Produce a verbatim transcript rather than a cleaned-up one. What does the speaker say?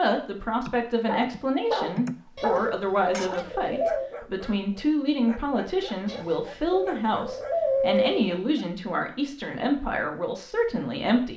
the prospect of an explanation, or otherwise of a fight, between two leading politicians will fill the House, and any allusion to our Eastern Empire will certainly empty